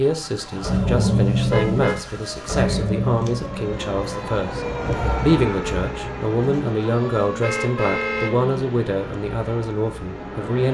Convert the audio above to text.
Pious sisters had just finished saying Mass for the success of the armies of King Charles I. Leaving the church, a woman and a young girl dressed in black, the one as a widow and the other as an orphan, have re-entered